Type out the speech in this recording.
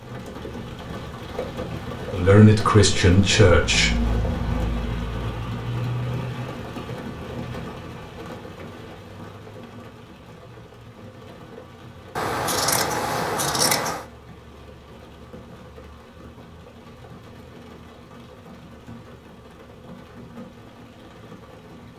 Learned Christian Church.